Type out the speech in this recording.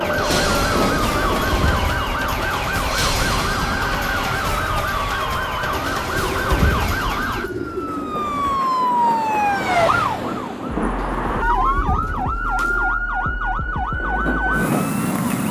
(no speech)